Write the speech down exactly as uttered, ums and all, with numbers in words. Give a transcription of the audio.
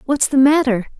What's the matter?